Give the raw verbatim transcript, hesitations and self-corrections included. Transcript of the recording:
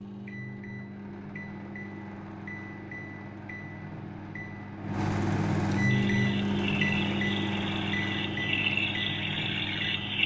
(no speech)